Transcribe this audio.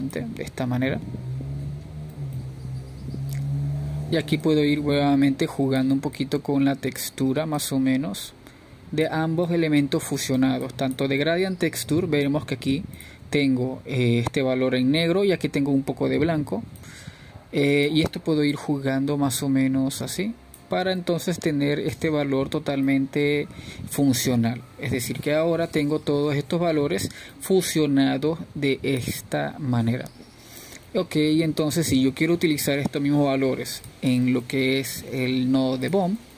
de esta manera. Y aquí puedo ir nuevamente jugando un poquito con la textura más o menos de ambos elementos fusionados, tanto de gradient texture. Veremos que aquí tengo este valor en negro y aquí tengo un poco de blanco, y esto puedo ir jugando más o menos así para entonces tener este valor totalmente funcional. Es decir, que ahora tengo todos estos valores fusionados de esta manera. Ok, entonces si yo quiero utilizar estos mismos valores en lo que es el nodo de BOM,